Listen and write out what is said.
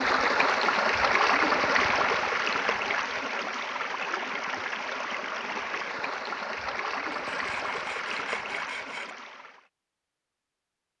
(no speech)